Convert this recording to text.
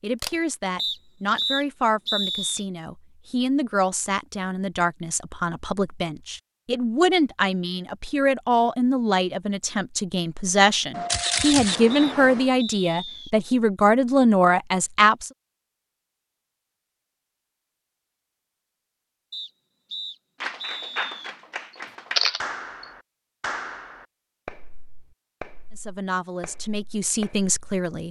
It appears that, not very far from the casino, he and the girl sat down in the darkness upon a public bench. It wouldn't, appear at all in the light of an attempt to gain possession. He had given her the idea that he regarded Lenora as absolutely of a novelist to make you see things clearly.